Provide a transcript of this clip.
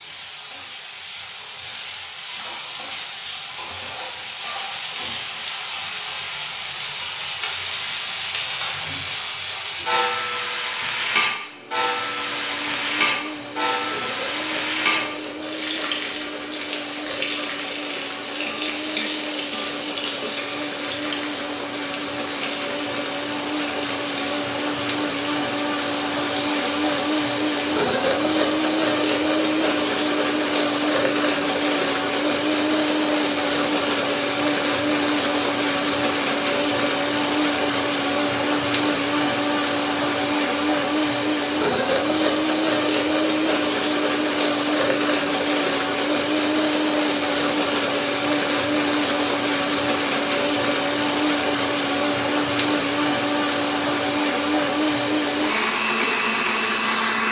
(no speech)